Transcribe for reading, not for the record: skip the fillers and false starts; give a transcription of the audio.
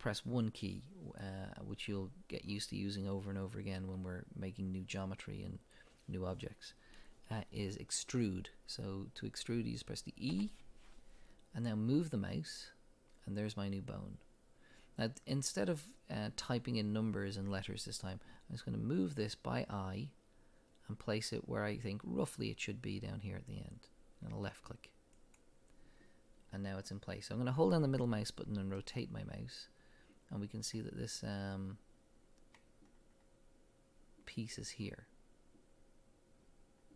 press one key, which you'll get used to using over and over again when we're making new geometry and new objects, is extrude. So to extrude, you just press the E and then move the mouse, and there's my new bone. Now, instead of typing in numbers and letters this time, I'm just going to move this by eye and place it where I think roughly it should be down here at the end. I'm going to left click. And now it's in place. So I'm going to hold down the middle mouse button and rotate my mouse, and we can see that this piece is here.